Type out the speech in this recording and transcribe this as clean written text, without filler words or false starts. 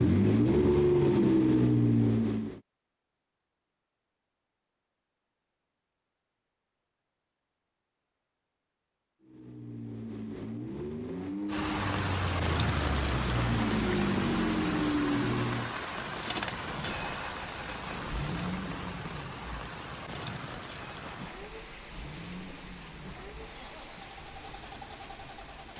(no speech)